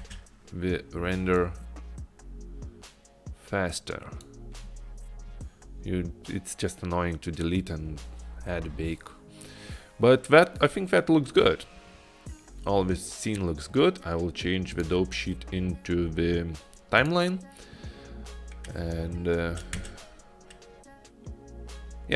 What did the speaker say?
will render faster. It's just annoying to delete and add bake. But I think that looks good. All this scene looks good. I will change the dope sheet into the timeline. And